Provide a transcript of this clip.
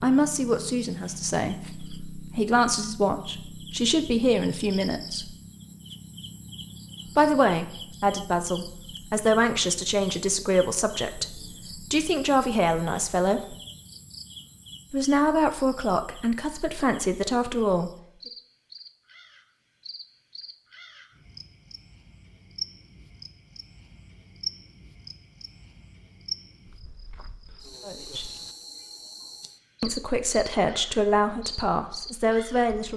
I must see what Susan has to say. He glanced at his watch. She should be here in a few minutes. By the way, added Basil, as though anxious to change a disagreeable subject, do you think Jarvey Hale a nice fellow? It was now about 4 o'clock, and Cuthbert fancied that after all, a quick-set hedge to allow her to pass, as there was very little